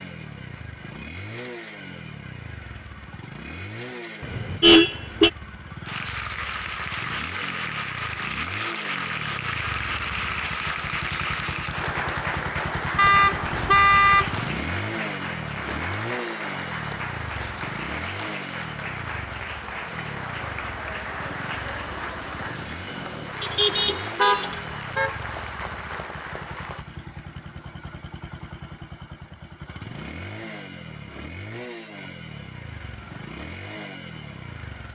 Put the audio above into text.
(no speech)